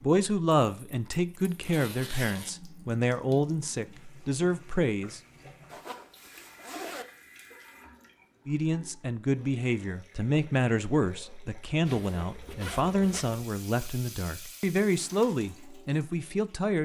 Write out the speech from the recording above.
Boys who love and take good care of their parents when they are old and sick deserve praise, obedience, and good behavior. To make matters worse, the candle went out and father and son were left in the dark. Very slowly, and if we feel tired,